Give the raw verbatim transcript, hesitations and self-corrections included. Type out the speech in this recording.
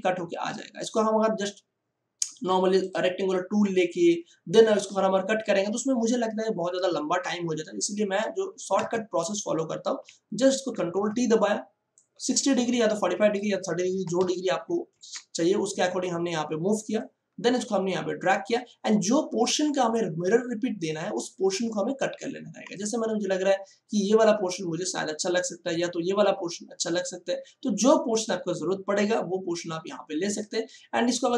Cut होके आ जाएगा। इसको हम अगर जस्ट नॉर्मली रेक्टेंगुलर टूल लेके देन इसको हर हमार कट करेंगे तो उसमें मुझे लगता है बहुत ज्यादा लंबा टाइम हो जाता है। इसलिए मैं जो शॉर्टकट प्रोसेस फॉलो करता हूँ, जस्ट इसको कंट्रोल टी दबाया, साठ डिग्री या तो पैंतालीस डिग्री या तीस डिग्री जो डिग्री आपको चाहिए उसके अकॉर्डिंग हमने यहाँ पे मूव किया, देन इसको हमने यहाँ पे ड्रैग किया एंड जो पोर्शन का हमें मिरर रिपीट देना है उस पोर्शन को हमें कट कर लेना रहेगा। जैसे मैंने मुझे लग रहा है कि ये वाला पोर्शन मुझे शायद अच्छा लग सकता है या तो ये वाला पोर्शन अच्छा लग सकता है, तो जो पोर्शन आपको जरूरत पड़ेगा वो पोर्शन आप यहाँ पे ले सकते हैं एंड इसको